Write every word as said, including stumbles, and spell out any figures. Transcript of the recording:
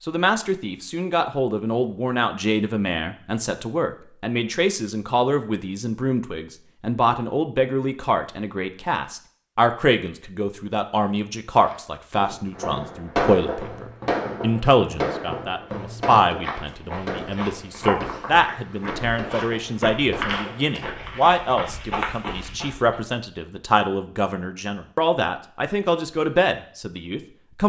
So the master thief soon got hold of an old worn-out jade of a mare, and set to work, and made traces and collar of withies and broom twigs, and bought an old beggarly cart and a great cask. "Our Kragans could go through that army of Jacarts like fast neutrons through toilet paper. Intelligence got that from a spy we'd planted among the embassy servants." That had been the Terran Federation's idea from the beginning. Why else give the company's chief representative the title of Governor General? "For all that, I think I'll just go to bed," said the youth. "Come